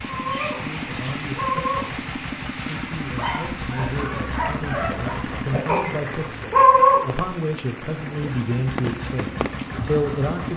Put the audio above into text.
controlled by Pixel, upon which it presently began to expand, till it occupied